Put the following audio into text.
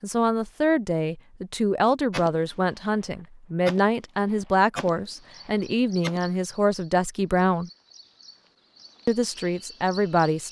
And so on the third day, the 2 elder brothers went hunting, Midnight on his black horse, and Evening on his horse of dusky brown. Through the streets, everybody